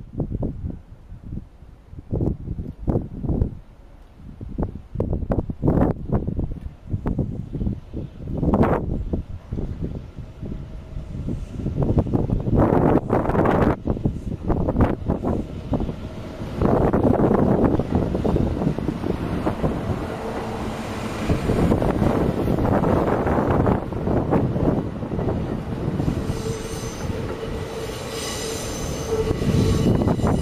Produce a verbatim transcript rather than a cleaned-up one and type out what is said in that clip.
(no speech)